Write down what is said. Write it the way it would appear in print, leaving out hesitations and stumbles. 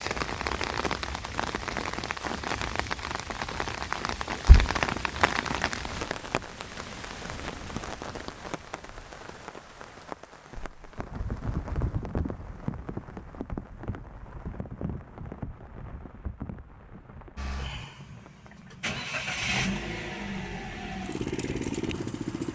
(no speech)